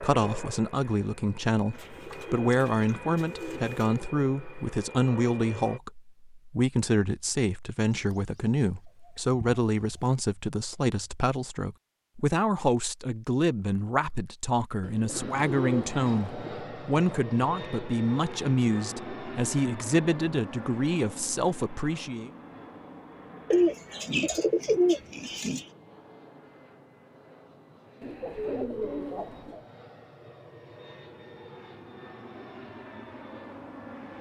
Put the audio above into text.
Cutoff was an ugly-looking channel, but where our informant had gone through with his unwieldy hulk, we considered it safe to venture with a canoe, so readily responsive to the slightest paddle stroke. With our host a glib and rapid talker in a swaggering tone, one could not but be much amused, as he exhibited a degree of self-appreciation.